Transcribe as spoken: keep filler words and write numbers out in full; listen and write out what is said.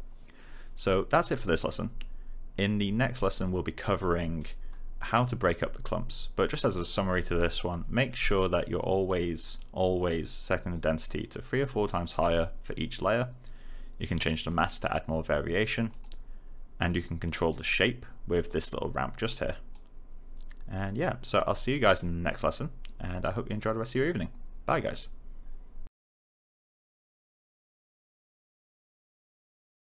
So that's it for this lesson. In the next lesson we'll be covering how to break up the clumps, but just as a summary to this one, make sure that you're always, always setting the density to three or four times higher for each layer. You can change the mask to add more variation, and you can control the shape with this little ramp just here. And yeah, so I'll see you guys in the next lesson, and I hope you enjoy the rest of your evening. Bye guys.